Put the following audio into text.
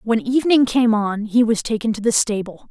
When evening came on, he was taken to the stable.